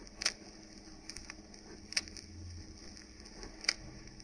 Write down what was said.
(no speech)